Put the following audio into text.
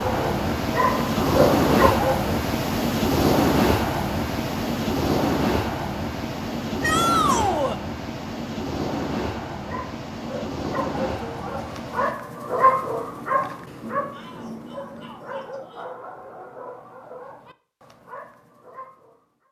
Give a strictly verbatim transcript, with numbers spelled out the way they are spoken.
(no speech)